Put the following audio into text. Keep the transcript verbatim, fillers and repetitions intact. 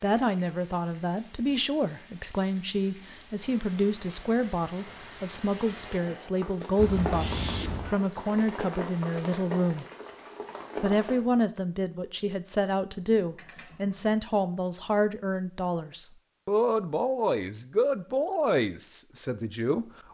"That I never thought of that, to be sure!" exclaimed she, as he produced a square bottle of smuggled spirits labeled Golden Bust from a corner cupboard in their little room. But every one of them did what she had set out to do, and sent home those hard earned dollars. "Good boys, good boys!" said the Jew.